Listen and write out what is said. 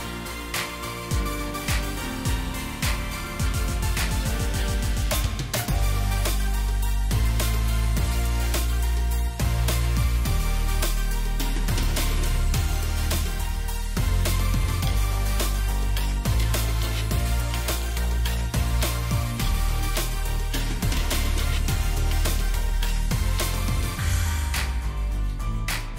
(no speech)